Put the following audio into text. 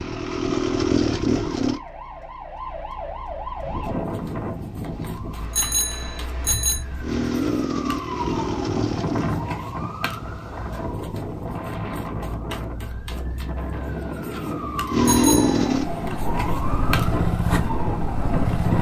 (no speech)